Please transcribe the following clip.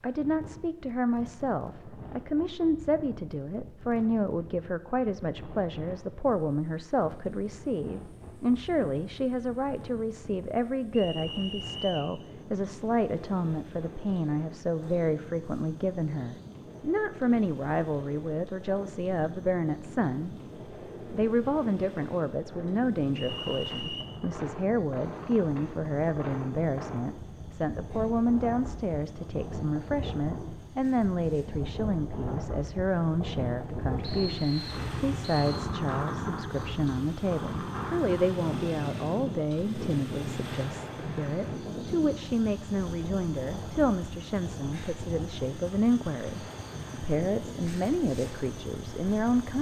I did not speak to her myself. I commissioned Zebby to do it, for I knew it would give her quite as much pleasure as the poor woman herself could receive. And surely she has a right to receive every good I can bestow, as a slight atonement for the pain I have so very frequently given her. Not from any rivalry with or jealousy of the baronet's son. They revolve in different orbits with no danger of collision. Mrs. Harewood, feeling for her evident embarrassment, sent the poor woman downstairs to take some refreshment, and then laid a 3-shilling piece as her own share of the contribution, besides Charles' subscription on the table. Surely they won't be out all day, timidly suggests the curate, to which she makes no rejoinder, till Mr. Shenstone puts it in the shape of an inquiry. Parrots and many other creatures in their own kind